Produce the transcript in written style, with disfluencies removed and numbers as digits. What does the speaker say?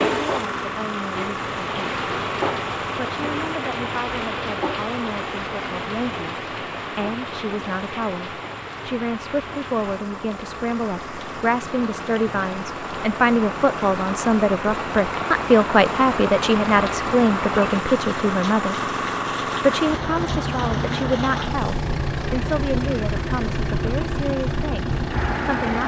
Yeah, the pioneering spirit. But you remember that my father had told the pioneer to look like Yankee, and she was not a coward. She ran swiftly forward and began to scramble up, grasping the sturdy vines, and finding a foothold on some bit of rough brick, did not feel quite happy that she had not explained the broken pitcher to her mother. But she had promised Estralla that she would not tell, and Sylvia knew that a promise was a very serious thing, something not